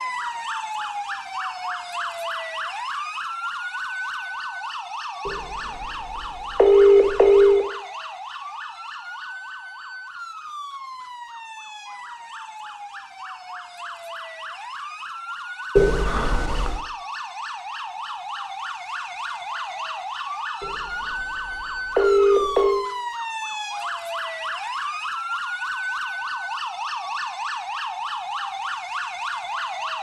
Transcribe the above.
(no speech)